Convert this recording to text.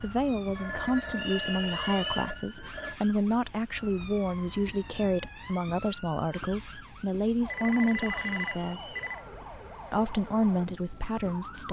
The veil was in constant use among the higher classes, and when not actually worn was usually carried, among other small articles, in a lady's ornamental handbag, often ornamented with patterns